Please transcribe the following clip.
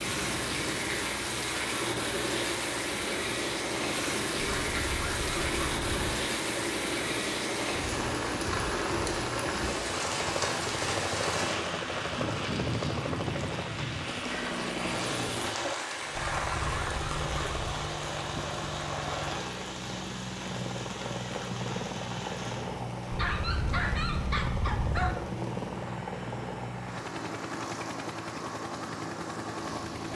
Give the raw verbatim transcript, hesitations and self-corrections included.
(no speech)